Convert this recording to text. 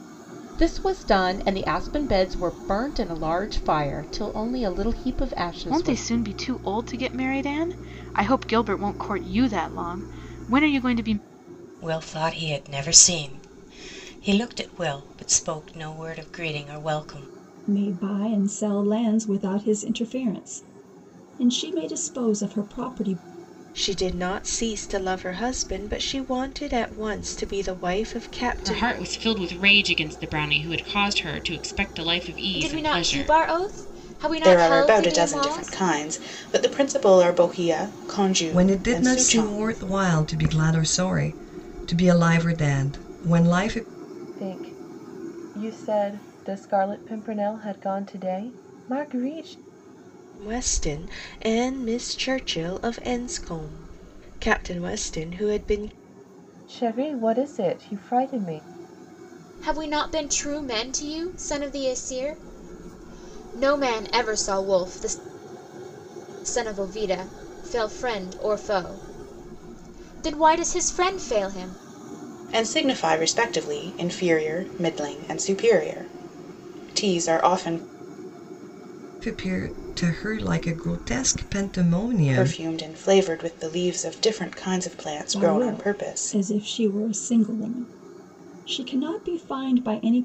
This was done, and the aspen beds were burnt in a large fire, till only a little heap of ashes. Won't they soon be too old to get married, Anne? I hope Gilbert won't court you that long. When are you going to be... Will thought he had never seen. He looked at Will, but spoke no word of greeting or welcome. May buy and sell lands without his interference, and she may dispose of her property. She did not cease to love her husband, but she wanted at once to be the wife of Captain... Her heart was filled with rage against the brownie who had caused her to expect a life of ease and pleasure. Did we not keep our oath? Have we not held There are about a dozen different kinds, but the principal are bohea, conjure, when it did not seem worthwhile to be glad or sorry, to be alive or dead, when life... Think. You said the Scarlet Pimpernel had gone today? Marguerite... Weston and Miss Churchill of Enscombe. Captain Weston, who had been... Cherie, what is it? You frighten me. Have we not been true men to you, son of the Aesir? No man ever saw Wulf, the son of Ovida, fail friend or foe. Then why does his friend fail him? And signify respectively inferior, middling, and superior. T's are often... appeared to her like a grotesque pandemonium, perfumed and flavored with the leaves of different kinds of plants grown on purpose, as if she were a single woman. She cannot be fined by any